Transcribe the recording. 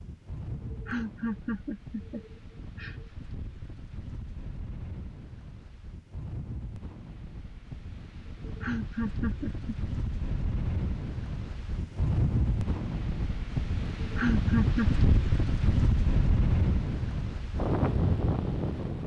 (no speech)